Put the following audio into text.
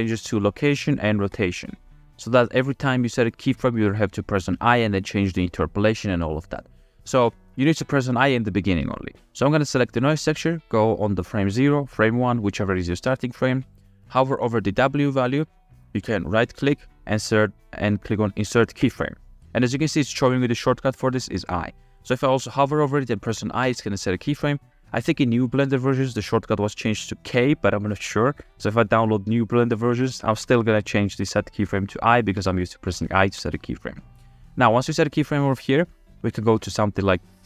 changes to location and rotation, so that every time you set a keyframe, you have to press an I and then change the interpolation and all of that. So you need to press an I in the beginning only. So I'm going to select the noise texture, go on the frame 0, frame 1, whichever is your starting frame, hover over the W value, you can right click, insert, and click on insert keyframe. And as you can see, it's showing me the shortcut for this is I. So if I also hover over it and press an I, it's going to set a keyframe. I think in new Blender versions, the shortcut was changed to K, but I'm not sure. So if I download new Blender versions, I'm still going to change the set keyframe to I because I'm used to pressing I to set a keyframe. Now, once you set a keyframe over here, we can go to something like